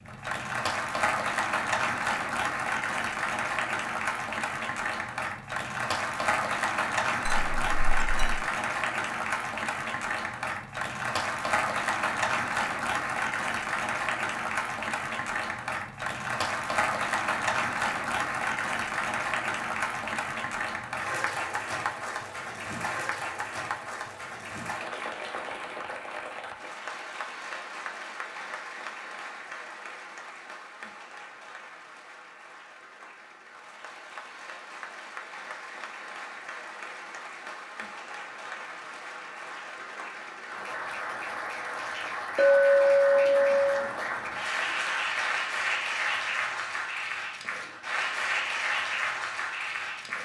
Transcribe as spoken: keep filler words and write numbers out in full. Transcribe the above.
(no speech)